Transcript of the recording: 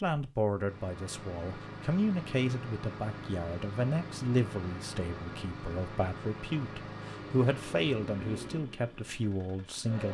Land bordered by this wall communicated with the backyard of an ex-livery stable keeper of bad repute, who had failed and who still kept a few old single